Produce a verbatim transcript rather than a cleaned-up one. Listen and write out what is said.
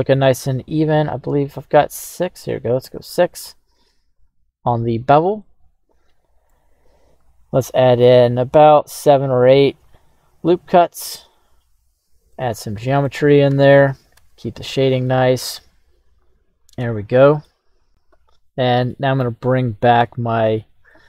Looking nice and even. I believe I've got six. Here we go. Let's go six on the bevel. Let's add in about seven or eight loop cuts. Add some geometry in there. Keep the shading nice. There we go. And now I'm going to bring back my